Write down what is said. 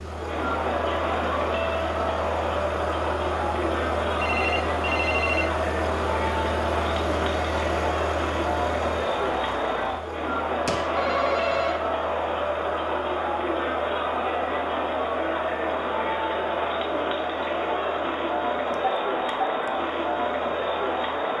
(no speech)